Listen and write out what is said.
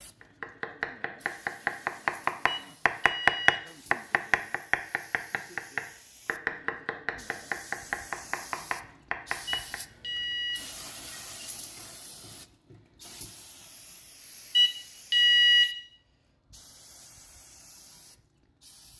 (no speech)